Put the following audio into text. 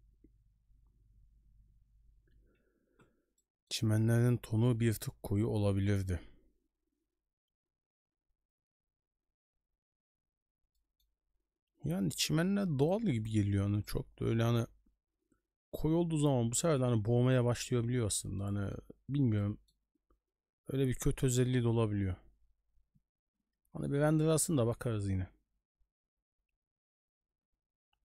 Çimenlerin tonu bir tık koyu olabilirdi. Yani çimenler doğal gibi geliyor. Hani çok da öyle hani koyu olduğu zaman bu sefer de hani boğmaya başlayabiliyor aslında. Hani bilmiyorum. Öyle bir kötü özelliği de olabiliyor. Hani bir renderasın da bakarız yine.